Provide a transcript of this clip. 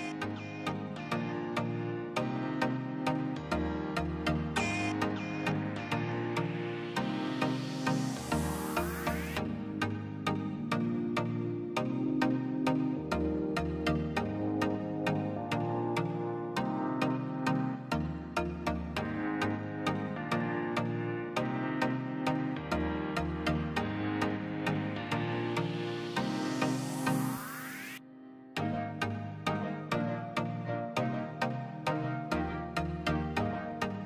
(no speech)